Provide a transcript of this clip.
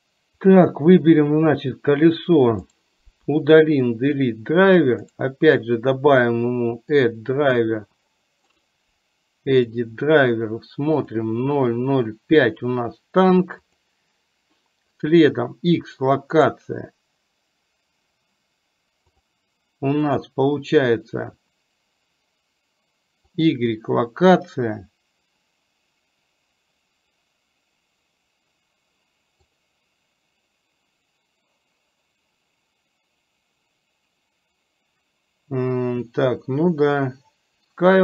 Так, выберем, значит, колесо, удалим delete driver, опять же добавим ему add driver, edit driver, смотрим 005 у нас танк, следом X локация у нас получается Y локация, так, ну да,